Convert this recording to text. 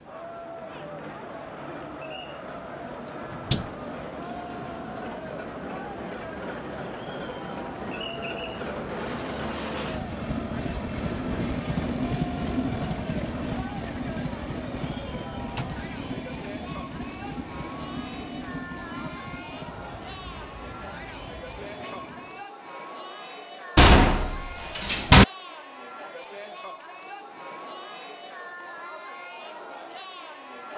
(no speech)